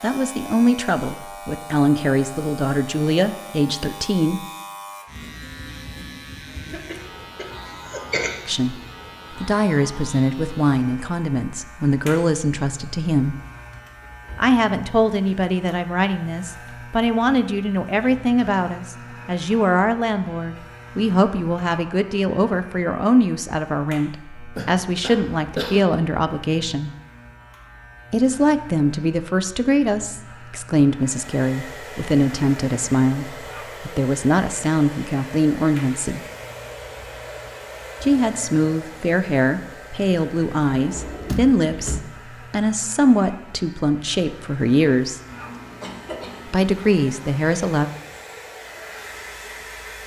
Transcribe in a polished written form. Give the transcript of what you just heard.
That was the only trouble with Ellen Carey's little daughter Julia, age 13. The dyer is presented with wine and condiments when the girdle is entrusted to him. I haven't told anybody that I'm writing this, but I wanted you to know everything about us, as you are our landlord. We hope you will have a good deal over for your own use out of our rent, as we shouldn't like to feel under obligation. It is like them to be the first to greet us, exclaimed Mrs. Carey, with an attempt at a smile. But there was not a sound from Kathleen or Nancy. She had smooth, fair hair, pale blue eyes, thin lips, and a somewhat too plump shape for her years. By degrees, the hairs left